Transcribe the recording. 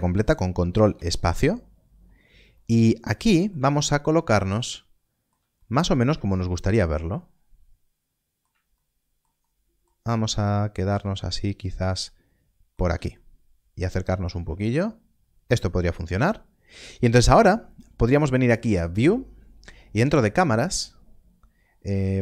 completa con control espacio. Y aquí vamos a colocarnos más o menos como nos gustaría verlo. Vamos a quedarnos así quizás por aquí y acercarnos un poquillo. Esto podría funcionar. Y entonces ahora podríamos venir aquí a View y dentro de cámaras